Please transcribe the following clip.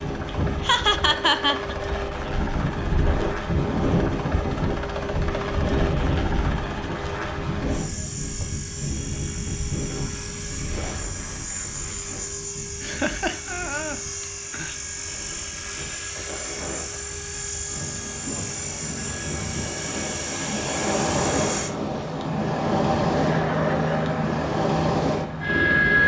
(no speech)